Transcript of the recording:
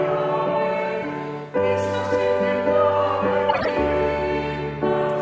(no speech)